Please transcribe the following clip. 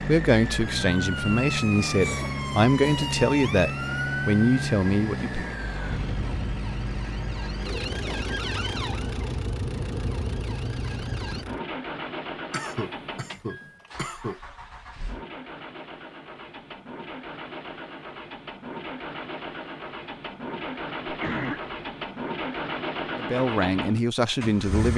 We're going to exchange information, he said. I'm going to tell you that when you tell me what you... The bell rang and he was ushered into the living room.